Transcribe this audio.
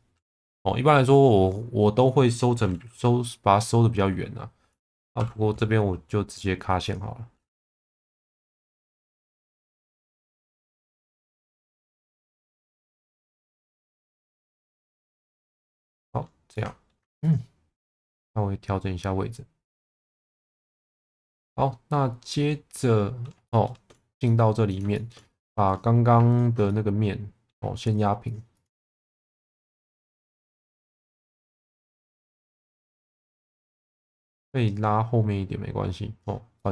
哦，一般来说我都会把它收的比较远啊。不过这边我就直接卡线好了。好，这样，稍微调整一下位置。好，那接着进到这里面，把刚刚的那个面先压平。可以拉后面一点没关系